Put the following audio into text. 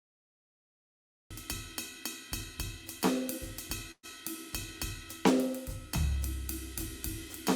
(no speech)